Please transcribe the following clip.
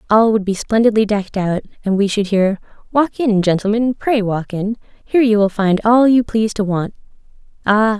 All would be splendidly decked out, and we should hear, "Walk in, gentlemen, pray walk in. Here you will find all you please to want." Ah,